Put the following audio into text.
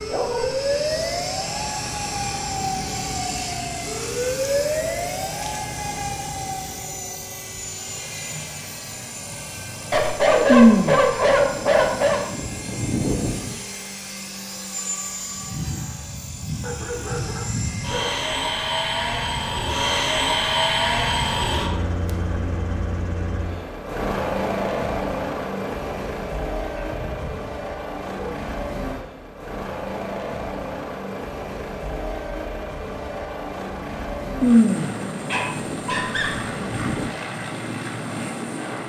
(no speech)